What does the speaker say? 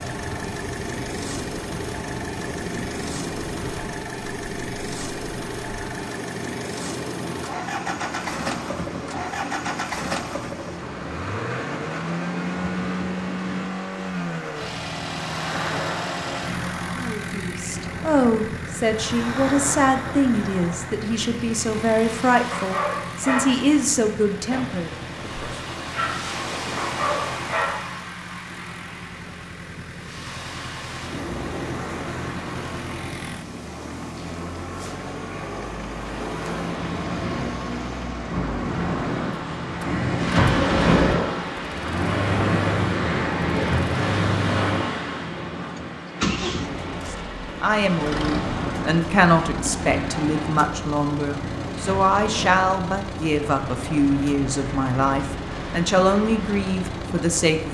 "Oh," said she, "what a sad thing it is that he should be so very frightful, since he is so good-tempered." "I am old, and cannot expect to live much longer, so I shall but give up a few years of my life, and shall only grieve for the sake of